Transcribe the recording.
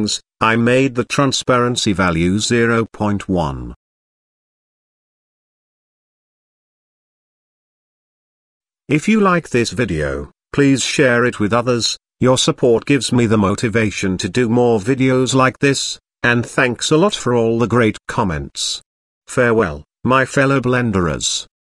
I made the transparency value 0.1. If you like this video, please share it with others. Your support gives me the motivation to do more videos like this, and thanks a lot for all the great comments. Farewell, my fellow Blenderers.